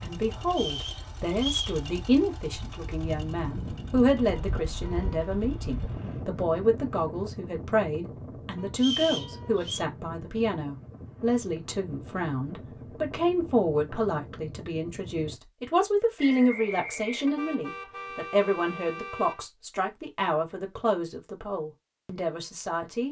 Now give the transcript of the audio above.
And behold, there stood the inefficient-looking young man who had led the Christian Endeavour meeting, the boy with the goggles who had prayed, and the two girls who had sat by the piano. Leslie, too, frowned, but came forward politely to be introduced. It was with a feeling of relaxation and relief that everyone heard the clocks strike the hour for the close of the poll. Endeavour Society